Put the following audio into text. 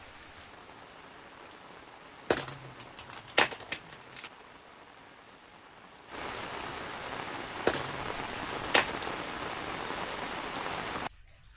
(no speech)